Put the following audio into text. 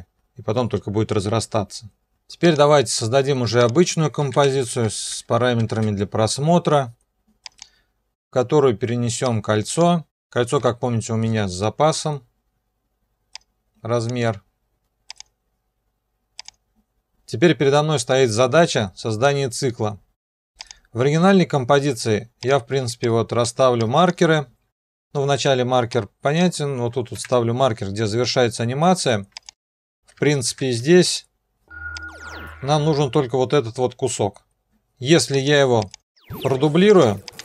и потом только будет разрастаться. Теперь давайте создадим уже обычную композицию с параметрами для просмотра, в которую перенесем кольцо. Кольцо, как помните, у меня с запасом. Размер. Теперь передо мной стоит задача создания цикла. В оригинальной композиции я, в принципе, вот расставлю маркеры. Ну, в начале маркер понятен. Вот тут вот ставлю маркер, где завершается анимация. В принципе, здесь нам нужен только вот этот вот кусок. Если я его продублирую,